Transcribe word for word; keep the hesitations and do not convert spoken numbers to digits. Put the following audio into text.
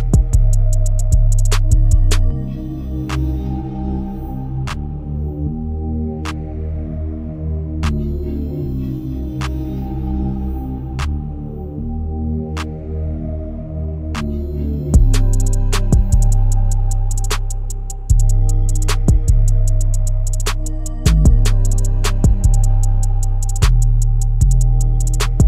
(no speech)